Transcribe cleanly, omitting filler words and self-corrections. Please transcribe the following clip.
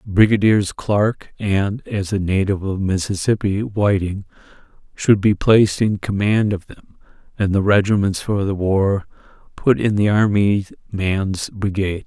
Brigadiers Clark and, as a native of Mississippi, Whiting, should be placed in command of them, and the regiments for the war put in the Army Man's Brigade.